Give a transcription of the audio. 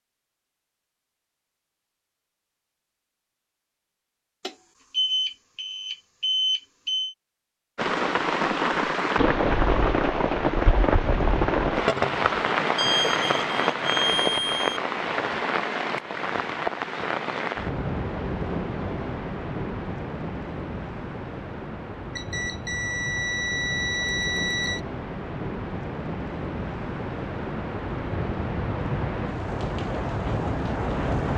(no speech)